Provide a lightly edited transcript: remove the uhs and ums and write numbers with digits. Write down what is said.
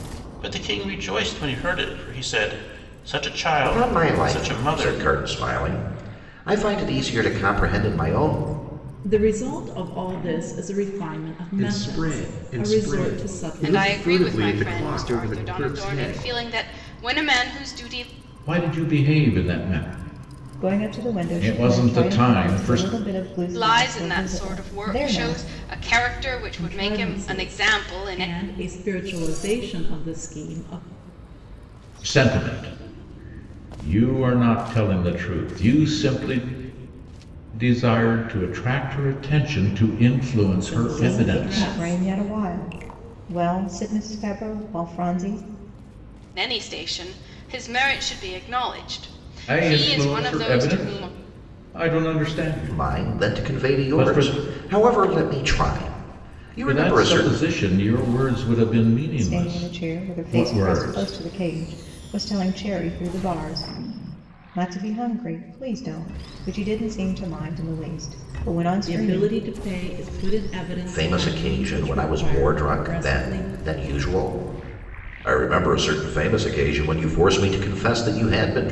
But the king rejoiced when he heard it, for he said, "Such a child, not my life," such a mother," said Carton, smiling. "I find it easier to comprehend in my own." The result of all this is a refinement of methods, a resort to subtlety. And I agree with my friend, Mr. Arthur Donaldorn, in feeling that when a man whose duty... Why did you behave in that manner? Going up to the window, it wasn't the time for... Lies in that sort of work shows a character which would make him an example in it. And a spiritualization of the scheme of... Sentiment. You are not telling the truth. You simply desired to attract her attention to influence her evidence. Not rain yet a while. Well, said Mrs. Pepper, while Phronsie... In any station, his merit should be acknowledged. He is one of those to whom... I don't understand. Mine, then to convey to yours. However, let me try. You remember a certain... supposition, your words would have been meaningless. Standing in the chair with her face pressed close to the cage, was telling Cherry through the bars. Not to be hungry, please don't. But you didn't seem to mind in the least. But went on screaming. The ability to pay is put in evidence. Famous occasion when I was more drunk than usual. I remember a certain famous occasion when you forced me to confess that you had been